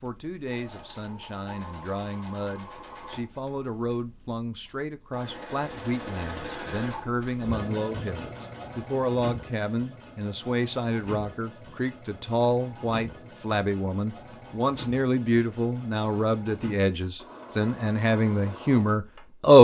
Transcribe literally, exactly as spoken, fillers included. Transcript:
For two days of sunshine and drying mud, she followed a road flung straight across flat wheatlands, then curving among low hills, before a log cabin and a sway-sided rocker creaked a tall, white, flabby woman, once nearly beautiful, now rubbed at the edges, and having the humor